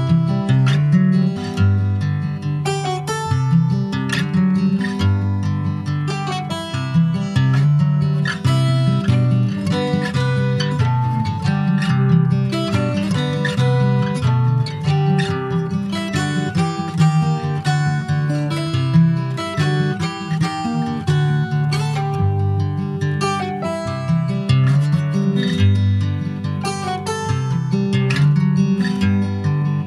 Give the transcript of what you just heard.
(no speech)